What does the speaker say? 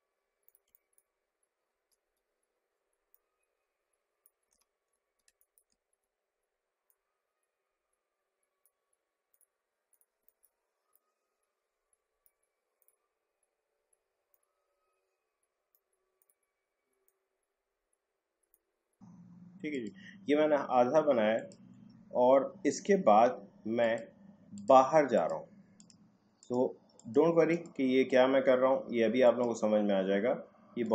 ठीक है जी, ये मैंने आधा बनाया और इसके बाद मैं बाहर जा रहा हूँ। तो डोंट वरी कि ये क्या मैं कर रहा हूँ, ये अभी आप लोगों को समझ में आ जाएगा।